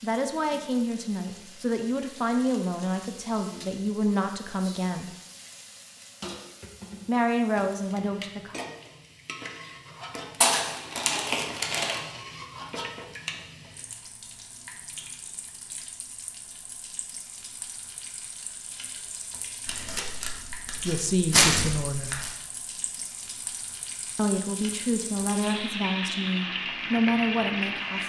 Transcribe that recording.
That is why I came here tonight, so that you would find me alone and I could tell you that you were not to come again. Marion rose and went over to the car. You'll see it's in order. Elliot will be true to the letter of his vows to me, no matter what it may cost